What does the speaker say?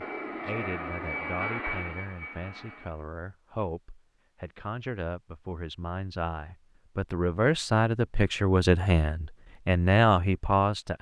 aided by that doughty painter and fancy colorer, Hope, had conjured up before his mind's eye. But the reverse side of the picture was at hand, and now he paused to